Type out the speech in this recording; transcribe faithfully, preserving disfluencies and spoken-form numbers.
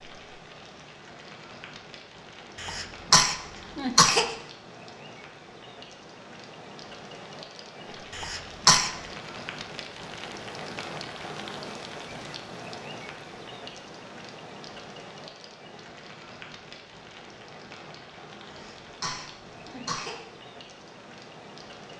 (no speech)